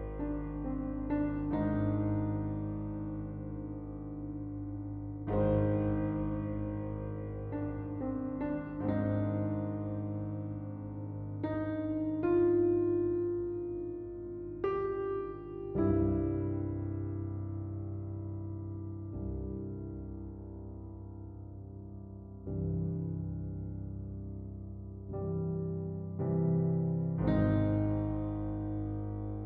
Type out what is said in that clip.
(no speech)